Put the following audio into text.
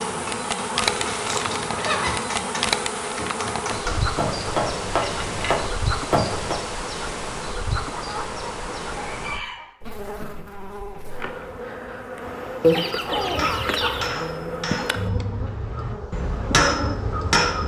(no speech)